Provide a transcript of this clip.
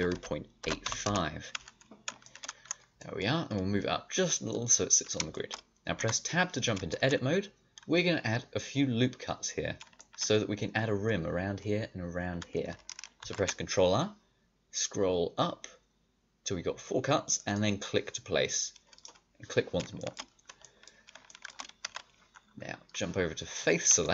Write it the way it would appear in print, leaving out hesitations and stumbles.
0.85. There we are, and we'll move it up just a little so it sits on the grid. Now press Tab to jump into edit mode. We're going to add a few loop cuts here so that we can add a rim around here and around here. So press Ctrl R, scroll up till we got 4 cuts, and then click to place. And click once more. Now jump over to Faith Select.